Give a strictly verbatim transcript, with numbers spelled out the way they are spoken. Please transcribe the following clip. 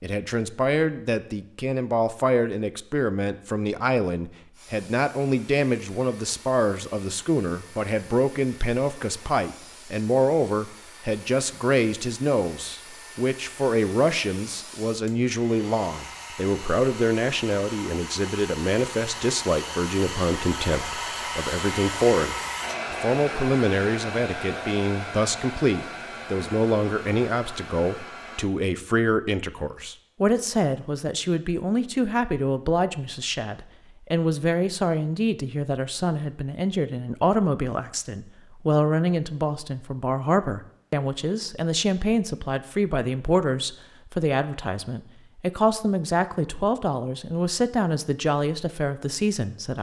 It had transpired that the cannonball fired in experiment from the island had not only damaged one of the spars of the schooner, but had broken Panofka's pipe, and moreover had just grazed his nose, which for a Russians was unusually long. They were proud of their nationality and exhibited a manifest dislike verging upon contempt of everything foreign. Formal preliminaries of etiquette being thus complete, there was no longer any obstacle to a freer intercourse. What it said was that she would be only too happy to oblige Missus Shadd, and was very sorry indeed to hear that her son had been injured in an automobile accident while running into Boston from Bar Harbor. Sandwiches and the champagne supplied free by the importers for the advertisement. It cost them exactly twelve dollars and was set down as the jolliest affair of the season, said